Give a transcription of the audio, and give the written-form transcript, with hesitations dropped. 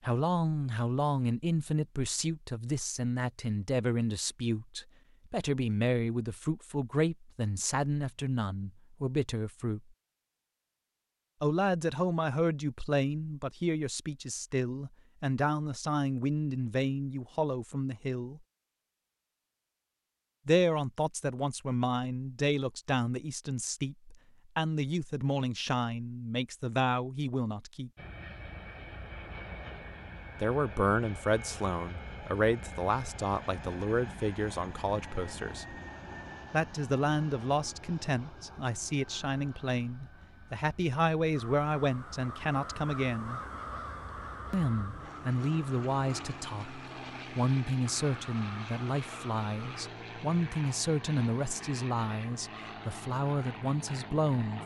How long an infinite pursuit of this and that endeavour and dispute? Better be merry with the fruitful grape than sadden after none, or bitter fruit. O lads, at home I heard you plain, but here your speech is still, and down the sighing wind in vain you hollo from the hill. There on thoughts that once were mine, day looks down the eastern steep, and the youth at morning shine makes the vow he will not keep. There were Byrne and Fred Sloan, arrayed to the last dot like the lurid figures on college posters. That is the land of lost content, I see it shining plain, the happy highways where I went and cannot come again. And leave the wise to talk. One thing is certain, that life flies. One thing is certain and the rest is lies. The flower that once has blown